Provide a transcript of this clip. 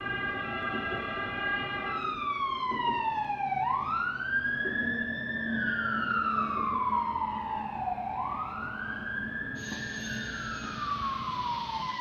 (no speech)